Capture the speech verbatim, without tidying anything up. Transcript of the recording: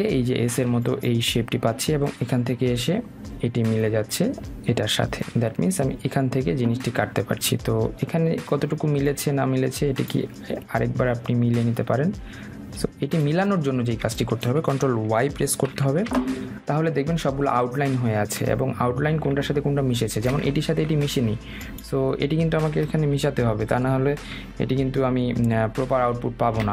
এই যে এস এর মতো এই শেপটি পাচ্ছি এবং এখান থেকে এসে এটি মিলে যাচ্ছে এটার সাথে। দ্যাট মিনস আমি এখান থেকে জিনিসটি কাটতে পারছি। তো এখানে কতটুকু মিলেছে না মিলেছে এটি কি আরেকবার আপনি মিলিয়ে নিতে পারেন। সো এটি মিলানোর জন্য যেই কাজটি করতে হবে, কন্ট্রোল ওয়াই প্রেস করতে হবে, তাহলে দেখবেন সবগুলো আউটলাইন হয়ে আছে এবং আউটলাইন কোনটার সাথে কোনটা মিশেছে। যেমন এটির সাথে এটি মিশেনি, সো এটি কিন্তু আমাকে এখানে মিশাতে হবে, তা না হলে এটি কিন্তু আমি প্রপার আউটপুট পাবো না।